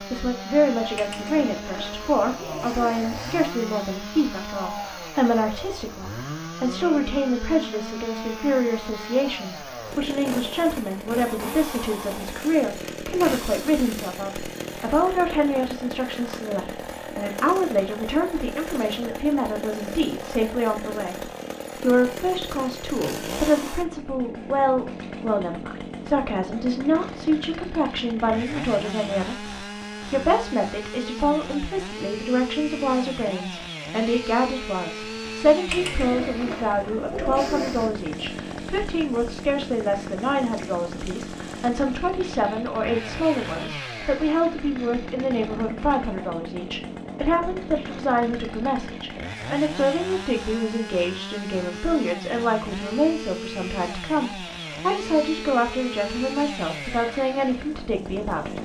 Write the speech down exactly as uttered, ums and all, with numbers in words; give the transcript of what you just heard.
This went very much against the grain at first, for, although I am scarcely more than a thief after all, I am an artistic one, and still retain the prejudice against inferior associations, which an English gentleman, whatever the vicissitudes of his career, can never quite rid himself of. I followed out Henrietta's instructions to the letter, and an hour later returned with the information that Fiammetta was indeed safely on her way. You are a first-class tool, but as a principal, well, well, never mind. Sarcasm does not suit your complexion, Bunny, retorted Henrietta. Your best method is to follow implicitly the directions of wiser brains, and egad it was. Seventeen pearls of the value of twelve hundred dollars each, fifteen worth scarcely less than nine hundred dollars apiece, and some twenty-seven or eight smaller ones that we held to be worth in the neighborhood of five hundred dollars each. It happened that it was I who took the message, and observing that Digby was engaged in a game of billiards and likely to remain so for some time to come, I decided to go after the gentleman myself without saying anything to Digby about it.